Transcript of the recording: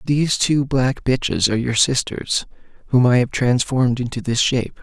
These two black bitches are your sisters, whom I have transformed into this shape.